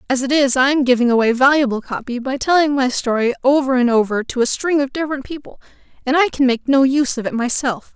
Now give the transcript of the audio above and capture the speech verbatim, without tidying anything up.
As it is, I'm giving away valuable copy by telling my story over and over to a string of different people, and I can make no use of it myself.